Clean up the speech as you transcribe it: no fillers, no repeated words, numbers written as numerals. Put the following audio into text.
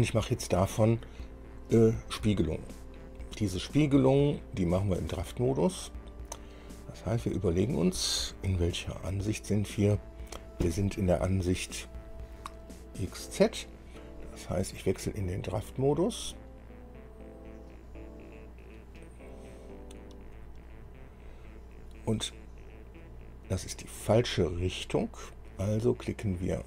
Ich mache jetzt davon Spiegelung. Diese Spiegelung, die machen wir im Draftmodus. Das heißt, wir überlegen uns, in welcher Ansicht sind wir. Wir sind in der Ansicht XZ. Das heißt, ich wechsle in den Draftmodus. Und das ist die falsche Richtung. Also klicken wir